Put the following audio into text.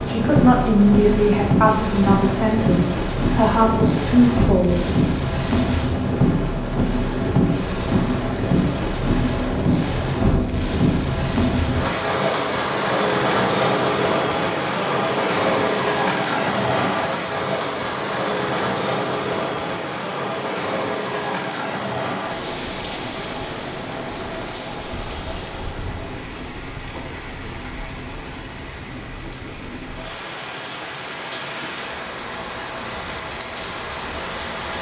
She could not immediately have uttered another sentence. Her heart was too full.